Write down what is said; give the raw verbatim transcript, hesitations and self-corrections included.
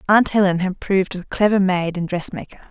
Aunt Helen had proved a clever maid and dressmaker.